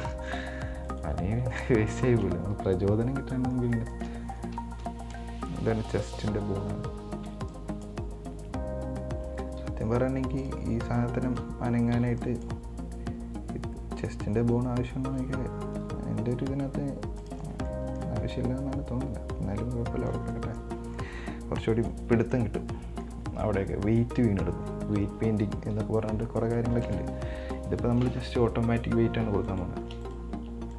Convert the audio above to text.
പണി വേസ്റ്റ് ആയി പോലും. പ്രചോദനം കിട്ടണമെങ്കിൽ ഇതാണ് ചെസ്റ്റിൻ്റെ ബോൺ. സത്യം പറയുകയാണെങ്കിൽ ഈ സാധനത്തിനും അനങ്ങാനായിട്ട് ചെസ്റ്റിൻ്റെ ബോൺ ആവശ്യമാണെങ്കിൽ എൻ്റെ ഒരു ഇതിനകത്ത് ആവശ്യമില്ല എന്നാണ് തോന്നുന്നത്. എന്നാലും കുഴപ്പമില്ല, അവിടെ കിട്ടട്ടെ. കുറച്ചുകൂടി പിടുത്തം കിട്ടും. അവിടെയൊക്കെ വെയിറ്റ് വീണെടുക്കും. വെയിറ്റ് പെയിൻറ്റിങ് എന്നൊക്കെ പറഞ്ഞിട്ട് കുറേ കാര്യങ്ങളൊക്കെ ഉണ്ട്. ഇതിപ്പോൾ നമ്മൾ ജസ്റ്റ് ഓട്ടോമാറ്റിക് വെയിറ്റാണ് കൊടുക്കാൻ പോകുന്നത്.